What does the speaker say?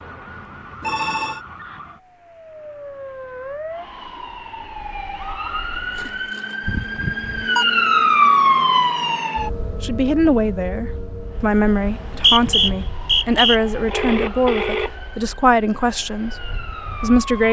Should be hidden away there. My memory, it haunted me, and ever as it returned it bore with it the disquieting questions. Was Mr. Graves